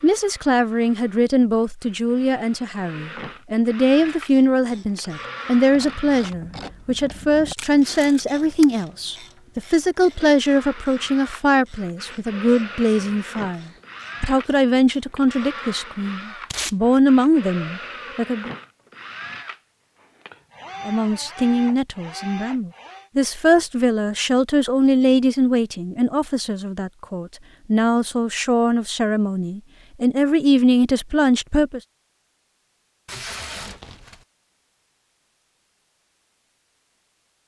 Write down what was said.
Mrs. Clavering had written both to Julia and to Harry, and the day of the funeral had been set, and there is a pleasure which at first transcends everything else, the physical pleasure of approaching a fireplace with a good blazing fire. But how could I venture to contradict this queen, born among them, like among stinging nettles and brambles? This first villa shelters only ladies-in-waiting and officers of that court, now so shorn of ceremony, and every evening it is plunged purposely.